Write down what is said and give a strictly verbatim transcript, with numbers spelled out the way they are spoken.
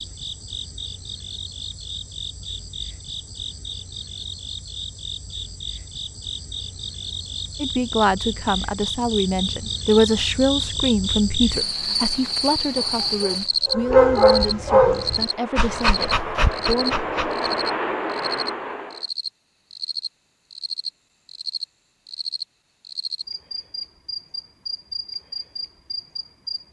I'd be glad to come at the salary mentioned. There was a shrill scream from Peter as he fluttered across the room, wheeling round in circles that ever descended. Born